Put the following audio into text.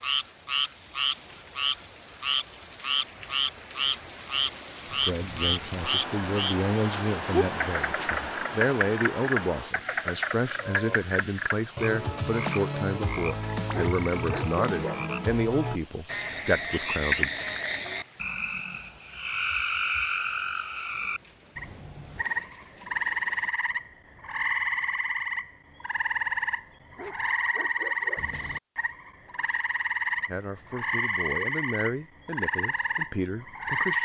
Fred lay cautiously toward the young engineer from that very tree. There lay the elder blossom, as fresh as if it had been placed there but a short time before. Then remembrance nodded, and the old people, decked with crowns of had our first little boy, and then Mary, and Nicholas, and Peter, and Christian.